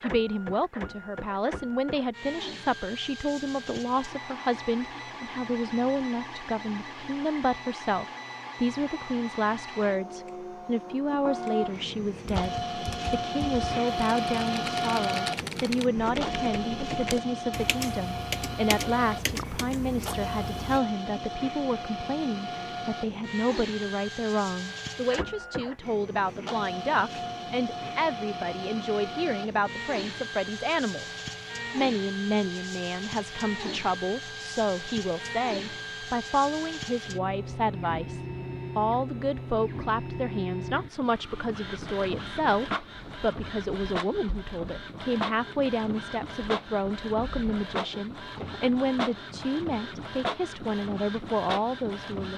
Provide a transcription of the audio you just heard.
She bade him welcome to her palace, and when they had finished supper, she told him of the loss of her husband, and how there was no one left to govern the kingdom but herself. These were the queen's last words, and a few hours later she was dead. The king was so bowed down with sorrow that he would not attend even to the business of the kingdom, and at last his prime minister had to tell him that the people were complaining that they had nobody to right their wrongs. The waitress, too, told about the flying duck, and everybody enjoyed hearing about the pranks of Freddy's animals. Many a man has come to trouble, so he will say, by following his wife's advice. All the good folk clapped their hands, not so much because of the story itself, but because it was a woman who told it. Came halfway down the steps of the throne to welcome the magician, and when the two met, they kissed one another before all those who were looking.